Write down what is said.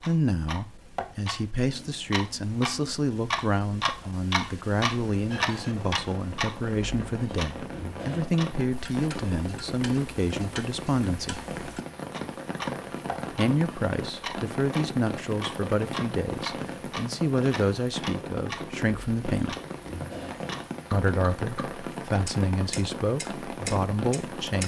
And now, as he paced the streets and listlessly looked round on the gradually increasing bustle and preparation for the day, everything appeared to yield to him some new occasion for despondency. Name your price, defer these nuptials for but a few days, and see whether those I speak of shrink from the payment, muttered Arthur, fastening as he spoke a bottom bolt, chain,